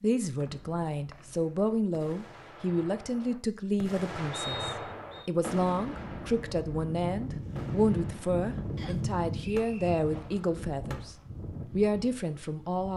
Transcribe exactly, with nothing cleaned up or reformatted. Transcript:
These were declined, so bowing low, he reluctantly took leave of the princess. It was long, crooked at one end, wound with fur, and tied here and there with eagle feathers. "We are different from all